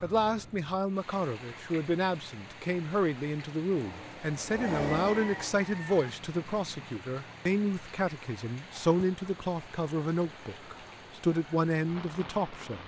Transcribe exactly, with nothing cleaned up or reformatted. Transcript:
At last Mikhail Makarovich, who had been absent, came hurriedly into the room, and said in a loud and excited voice to the prosecutor, Maynooth Catechism, sewn into the cloth cover of a notebook, stood at one end of the top shelf.